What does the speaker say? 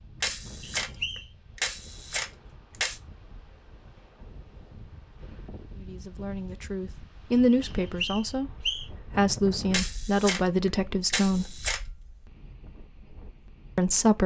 Opportunities of learning the truth. In the newspapers also? Asked Lucien, nettled by the detective's tone. And supper.